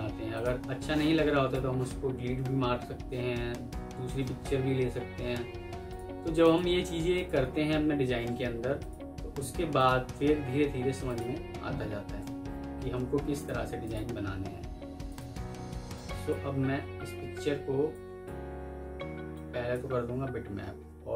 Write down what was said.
आते हैं। अगर अच्छा नहीं लग रहा होता तो हम उसको डिलीट भी मार सकते हैं, दूसरी पिक्चर भी ले सकते हैं। तो जब हम ये चीज़ें करते हैं अपने डिज़ाइन के अंदर तो उसके बाद फिर धीरे धीरे समझ में आता जाता है कि हमको किस तरह से डिज़ाइन बनाने हैं। तो अब मैं इस पिक्चर को पहले तो कर दूंगा बिटमैप।